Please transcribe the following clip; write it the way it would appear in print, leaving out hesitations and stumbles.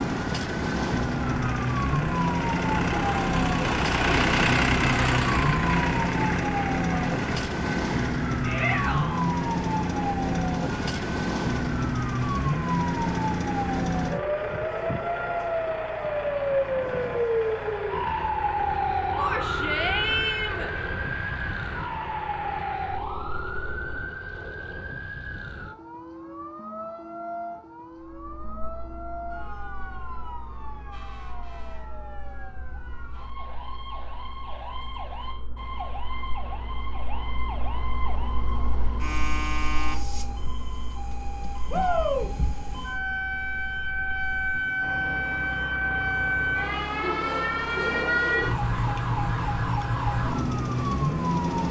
(no speech)